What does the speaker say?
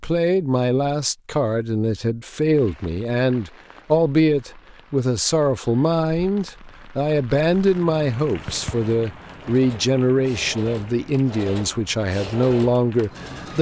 played my last card and it had failed me, and, albeit with a sorrowful mind, I abandoned my hopes for the regeneration of the Indians, which I had no longer